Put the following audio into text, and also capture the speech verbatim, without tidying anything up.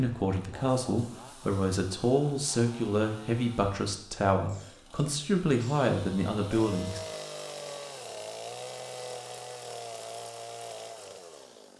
In a court of the castle arose a tall, circular, heavy buttressed tower, considerably higher than the other buildings.